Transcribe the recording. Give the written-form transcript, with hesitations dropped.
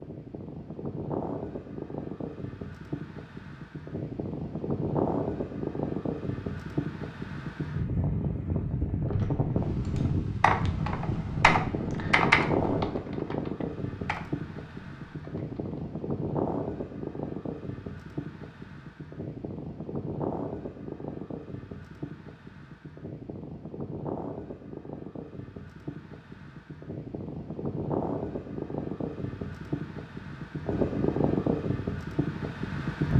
(no speech)